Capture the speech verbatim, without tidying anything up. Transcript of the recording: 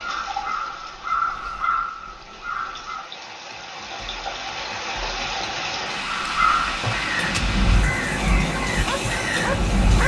(no speech)